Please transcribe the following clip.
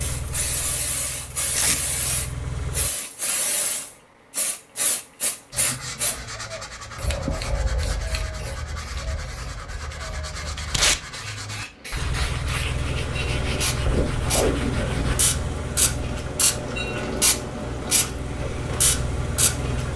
(no speech)